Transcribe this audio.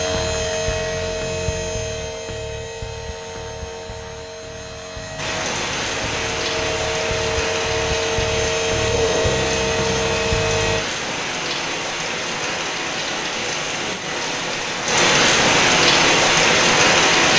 (no speech)